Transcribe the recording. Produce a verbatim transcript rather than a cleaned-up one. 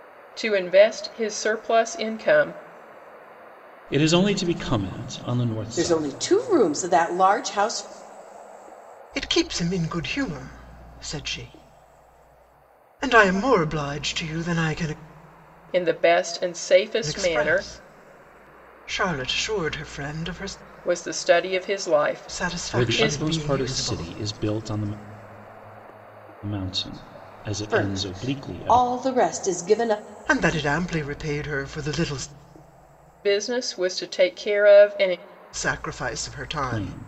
To invest his surplus income. It is only to be commented on the north There's side. There's only two rooms of that large house. It keeps him in good humor, said she. And I am more obliged to you than I can... In the best and safest express. manner. Charlotte assured her friend of her... Was the study of his life. Satisfaction. The utmost part of the city is built on the mountain, as it First, ends obliquely. All the rest is given up. And that it amply repaid her for the little... Business was to take care of any... sacrifice of her time.